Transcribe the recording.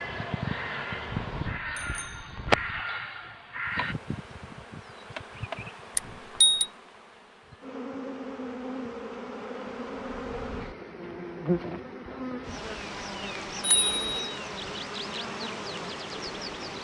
(no speech)